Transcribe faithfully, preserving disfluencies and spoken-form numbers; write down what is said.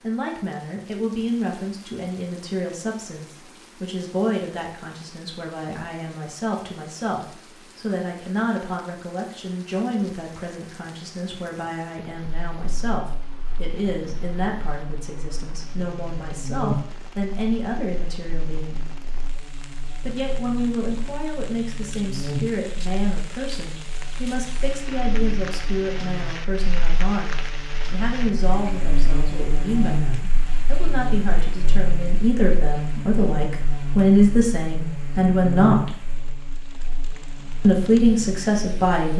In like manner, it will be in reference to any immaterial substance, which is void of that consciousness whereby I am myself to myself, so that I cannot upon recollection join with that present consciousness whereby I am now myself. It is, in that part of its existence, no more myself than any other immaterial being. But yet when we will inquire what makes the same spirit, man, or person, we must fix the ideas of spirit, man, or person in our mind, and having resolved with ourselves what we mean by that, it will not be hard to determine in either of them, or the like, when it is the same, and when not. The fleeting successive body